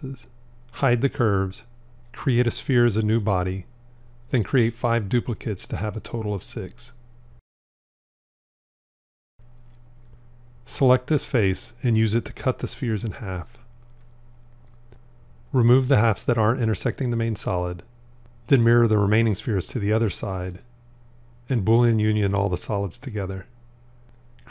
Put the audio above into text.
hide the curves, create a sphere as a new body, then create 5 duplicates to have a total of 6. Select this face and use it to cut the spheres in half. Remove the halves that aren't intersecting the main solid, then mirror the remaining spheres to the other side, and Boolean union all the solids together.